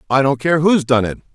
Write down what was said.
I don't care who's done it.